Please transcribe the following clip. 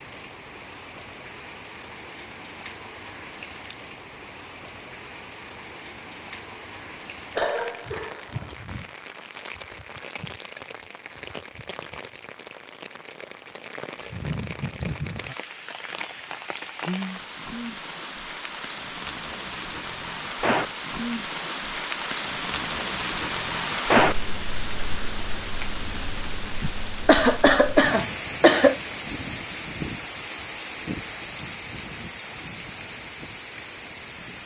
(no speech)